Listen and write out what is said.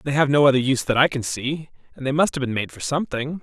They have no other use that I can see, and they must have been made for something.